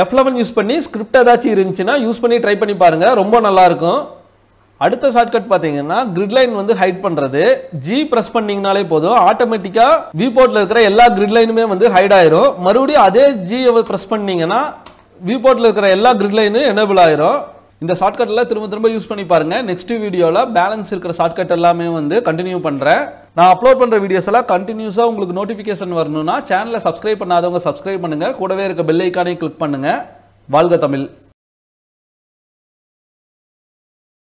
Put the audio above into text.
F11 use பண்ணி script ஏதாச்சும் இருந்துச்சுன்னா யூஸ் பண்ணி ட்ரை பண்ணி பாருங்க, ரொம்ப நல்லா இருக்கும். அடுத்த ஷார்ட்கட் பாத்தீங்கன்னா கிரிட் லைன் வந்து ஹைட் பண்றது. G பிரஸ் பண்ணீங்கனாலே போதும், ஆட்டோமேட்டிக்கா வியூபோர்ட்ல இருக்கிற எல்லா கிரிட் லைனுமே வந்து ஹைட் ஆயிரும். மறுபடியும் அதே G பிரஸ் பண்ணீங்கன்னா வியூபோர்ட்ல இருக்கிற எல்லா கிரிட் லைனும் எனேபிள் ஆயிரும். இந்த ஷார்ட்கட்ல திரும்ப யூஸ் பண்ணி பாருங்க. நெக்ஸ்ட் வீடியோல பேலன்ஸ் இருக்கிற ஷார்ட்கட் எல்லாமே வந்து கண்டினியூ பண்றேன். நான் அப்லோட் பண்ற வீடியோஸ் எல்லாம் கண்டினியூஸா உங்களுக்கு நோட்டிபிகேஷன் வரணும்னா சேனலை சப்ஸ்கிரைப் பண்ணாதவங்க சப்ஸ்கிரைப் பண்ணுங்க, கூடவே இருக்க பெல் ஐகானை கிளிக் பண்ணுங்க. வாழ்க தமிழ்.